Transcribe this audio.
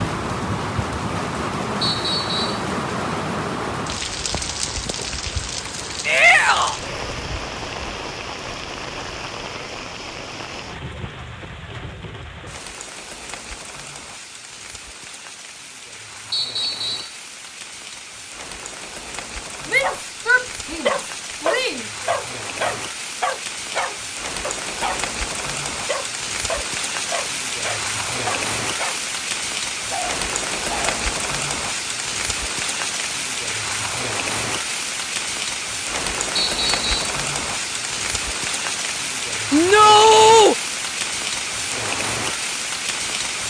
No!